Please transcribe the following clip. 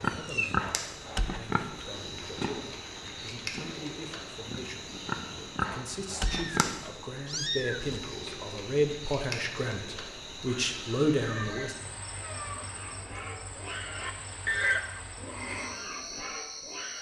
Consists chiefly of grand bare pinnacles of a red potash granite, which low down in the west.